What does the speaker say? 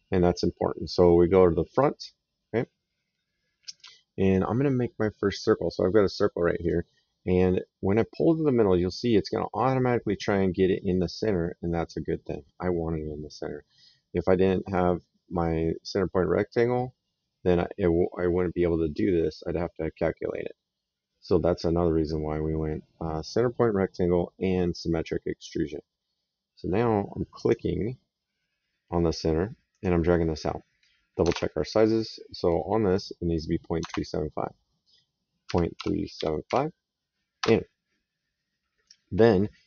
and that's important. So we go to the front, okay, and I'm going to make my first circle. So I've got a circle right here, and when I pull to the middle, you'll see it's going to automatically try and get it in the center, and that's a good thing. I want it in the center. If I didn't have my center point rectangle, then I wouldn't be able to do this. I'd have to calculate it. So that's another reason why we went center point rectangle and symmetric extrusion. So now I'm clicking on the center and I'm dragging this out. Double check our sizes. So on this, it needs to be 0.375. 0.375. And then